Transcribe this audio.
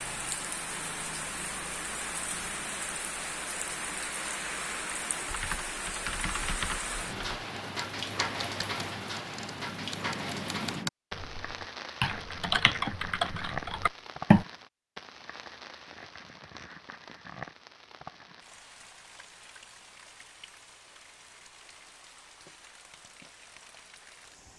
(no speech)